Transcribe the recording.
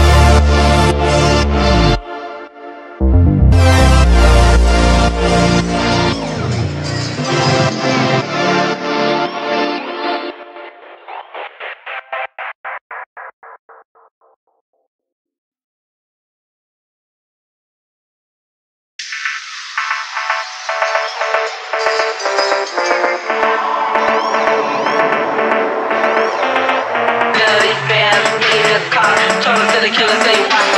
Killers, they watch